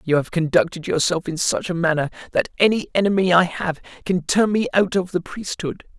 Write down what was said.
You have conducted yourself in such a manner that any enemy I have can turn me out of the priesthood.